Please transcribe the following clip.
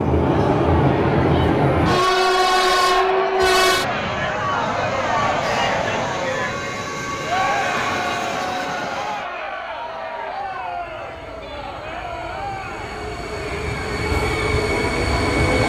(no speech)